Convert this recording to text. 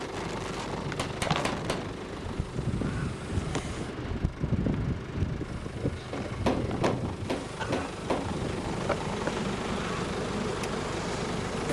(no speech)